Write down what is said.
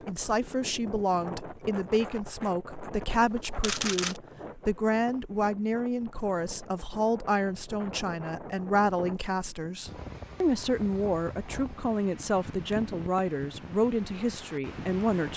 In cipher she belonged, in the bacon smoke, the cabbage perfume, the grand Wagnerian chorus of hulled ironstone china and rattling castors. During a certain war a troop calling itself the Gentle Riders rode into history and 1 or